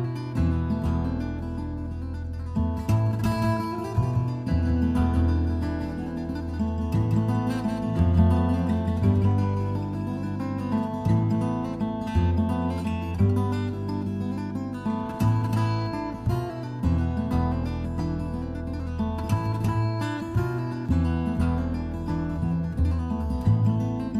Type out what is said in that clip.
(no speech)